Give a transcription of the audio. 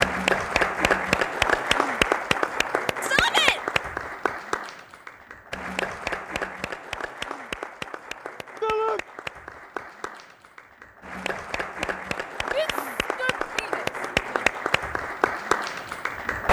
Stop it! Philip!